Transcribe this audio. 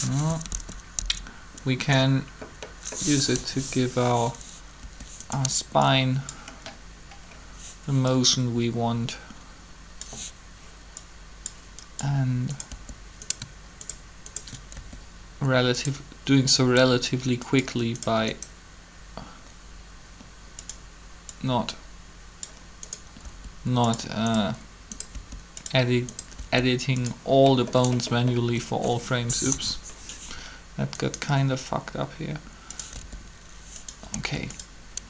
We can use it to give our spine the motion we want, and doing so relatively quickly by not editing all the bones manually for all frames. Oops, that got kind of fucked up here. Okay,